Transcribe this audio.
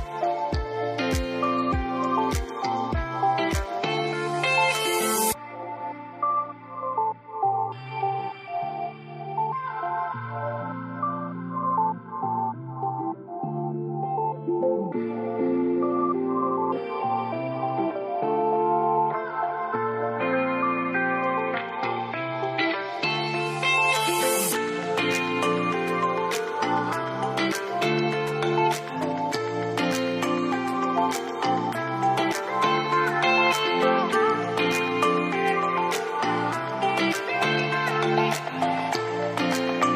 (no speech)